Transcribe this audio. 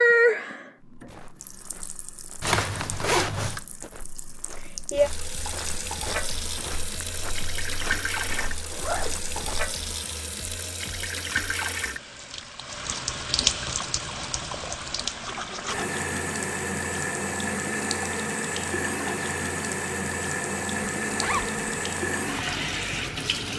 Yeah.